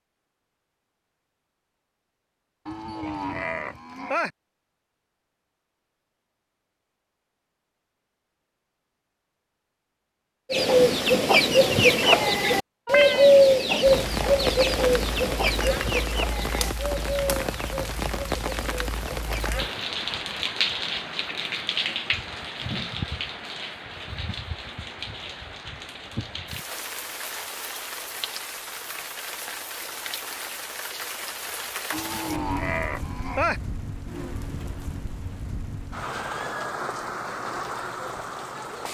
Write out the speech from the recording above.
(no speech)